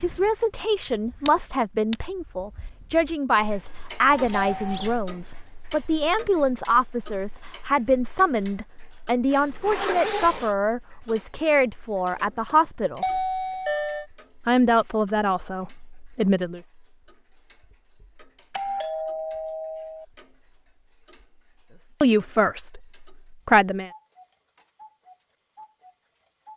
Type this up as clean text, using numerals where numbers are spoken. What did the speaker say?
His recitation must have been painful, judging by his agonizing groans; but the ambulance officers had been summoned, and the unfortunate sufferer was cared for at the hospital. "I am doubtful of that also," admitted Lucius. "You first," cried the man.